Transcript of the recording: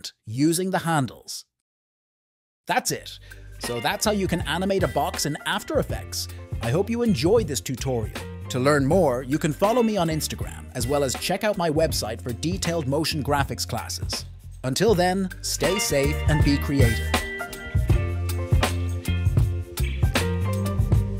using the handles. That's it. So that's how you can animate a box in After Effects. I hope you enjoyed this tutorial. To learn more, you can follow me on Instagram, as well as check out my website for detailed motion graphics classes. Until then, stay safe and be creative.